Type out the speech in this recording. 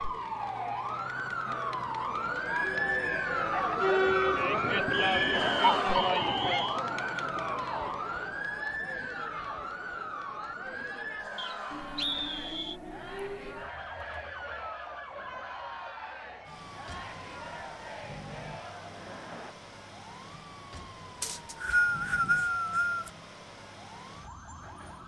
(no speech)